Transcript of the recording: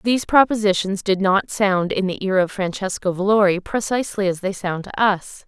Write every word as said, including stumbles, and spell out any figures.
These propositions did not sound in the ear of Francesco Valori precisely as they sound to us.